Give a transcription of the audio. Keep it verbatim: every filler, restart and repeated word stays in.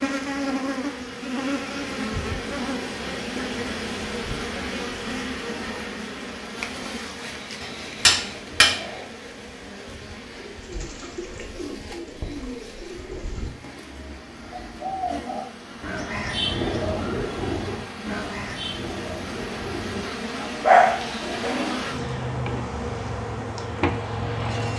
(no speech)